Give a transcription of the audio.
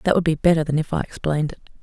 That would be better than if I explained it.